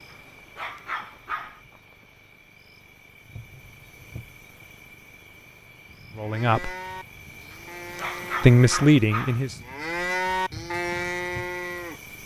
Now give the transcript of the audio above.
Rolling up. Thing misleading in his...